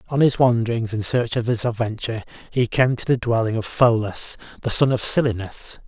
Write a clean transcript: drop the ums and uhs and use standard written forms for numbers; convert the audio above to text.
On his wanderings in search of his adventure, he came to the dwelling of Pholus, the son of Silenus.